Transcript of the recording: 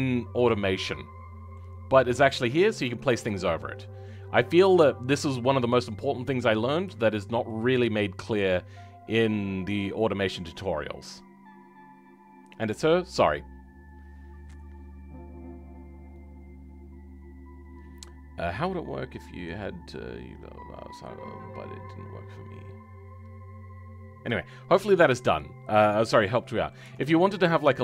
automation. But it's actually here, so you can place things over it. I feel that this is one of the most important things I learned that is not really made clear in the automation tutorials. And it's her? Sorry. How would it work if you had to... but it didn't work for me. Anyway, hopefully that is done. Sorry, helped you out. If you wanted to have like a